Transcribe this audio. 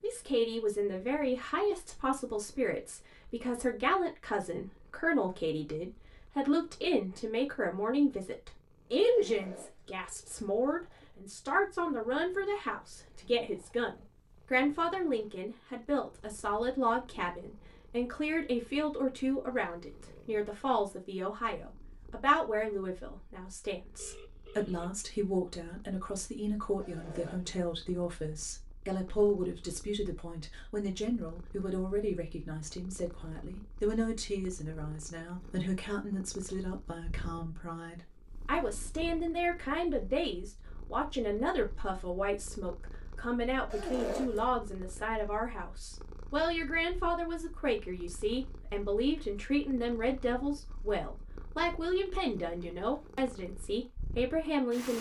Miss Katy was in the very highest possible spirits because her gallant cousin, Colonel Katydid, had looked in to make her a morning visit. "Injuns!" gasps Mord, and starts on the run for the house to get his gun. Grandfather Lincoln had built a solid log cabin and cleared a field or two around it, near the falls of the Ohio, about where Louisville now stands. At last he walked out and across the inner courtyard of the hotel to the office. Gallipold would have disputed the point when the general, who had already recognized him, said quietly. There were no tears in her eyes now, and her countenance was lit up by a calm pride. "I was standing there kind of dazed, watching another puff of white smoke coming out between two logs in the side of our house. Well, your grandfather was a Quaker, you see, and believed in treating them red devils well, like William Penn done, you know. Presidency, Abraham Lincoln